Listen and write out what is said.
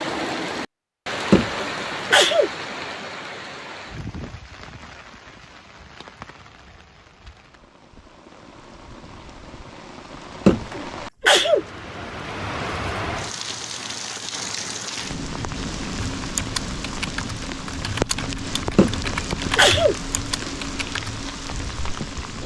(no speech)